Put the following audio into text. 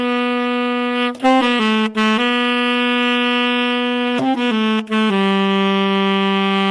(no speech)